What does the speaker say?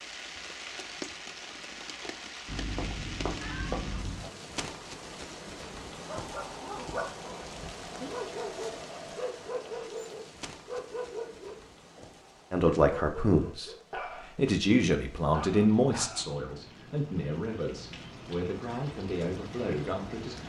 Handled like harpoons. It is usually planted in moist soils and near rivers, where the ground can be overflowed after it is